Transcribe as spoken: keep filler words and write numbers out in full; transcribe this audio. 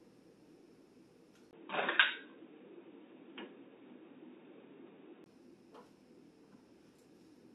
(no speech)